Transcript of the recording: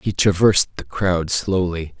He traversed the crowd slowly,